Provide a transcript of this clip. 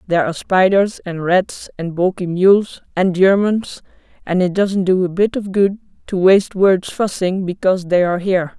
There are spiders and rats and balky mules and Germans, and it doesn't do a bit of good to waste words fussing because they are here.